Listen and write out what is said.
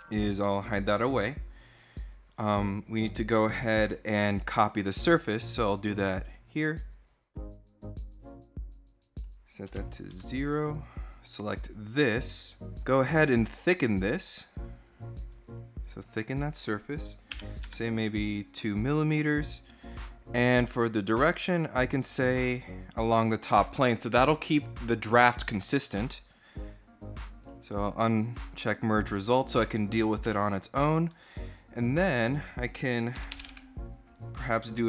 is I'll hide that away. We need to go ahead and copy the surface, so I'll do that here. Set that to 0. Select this. Go ahead and thicken this. So thicken that surface. Say maybe 2 millimeters. And for the direction, I can say along the top plane. So that'll keep the draft consistent. So I'll uncheck merge results so I can deal with it on its own. And then I can perhaps do